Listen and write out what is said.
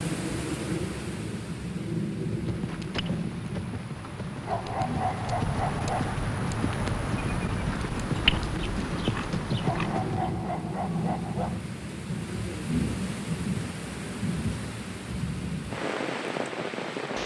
(no speech)